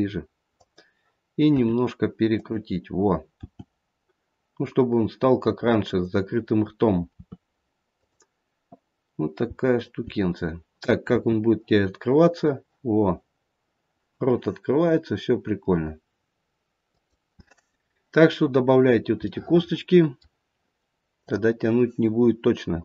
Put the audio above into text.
ниже. И немножко перекрутить. Во. Ну, чтобы он стал как раньше, с закрытым ртом. Вот такая штукенция. Так, как он будет теперь открываться? Во. Рот открывается, все прикольно. Так что добавляйте вот эти косточки. Тогда тянуть не будет точно.